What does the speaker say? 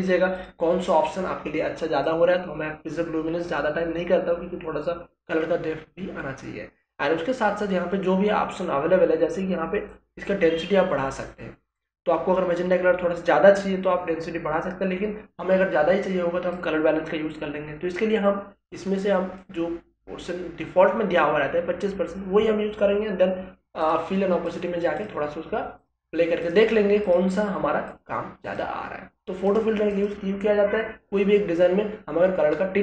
लीजिएगा कौन सा ऑप्शन आपके लिए अच्छा ज़्यादा हो रहा है। तो मैं प्रिजर्व लुमिनेंस ज़्यादा टाइम नहीं करता हूँ क्योंकि थोड़ा सा कलर का डेप्थ भी आना चाहिए। एंड उसके साथ साथ यहाँ पे जो भी ऑप्शन अवेलेबल है, जैसे कि यहाँ पे इसका डेंसिटी आप बढ़ा सकते हैं। तो आपको अगर मैजेंटा कलर थोड़ा सा ज़्यादा चाहिए तो आप डेंसिटी बढ़ा सकते हैं, लेकिन हमें अगर ज़्यादा ही चाहिए होगा तो हम कलर बैलेंस का यूज़ कर लेंगे। तो इसके लिए हम इसमें से हम जो पोर्शन डिफ़ॉल्ट में दिया हुआ रहता है 25%, वही हम यूज़ करेंगे। देन फिल एंड ऑपोसिटी में जाके थोड़ा सा उसका प्ले करके देख लेंगे कौन सा हमारा काम ज़्यादा आ रहा है। तो फोटो फिल्टर यूज़ किया जाता है कोई भी एक डिज़ाइन में हम अगर कलर का